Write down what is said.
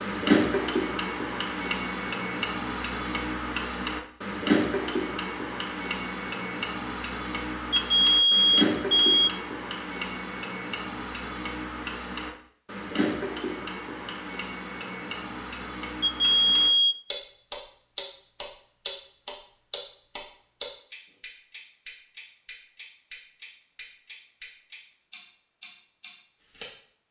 (no speech)